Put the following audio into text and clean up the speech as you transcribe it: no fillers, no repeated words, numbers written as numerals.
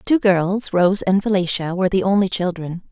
2 girls, Rose and Felicia, were the only children.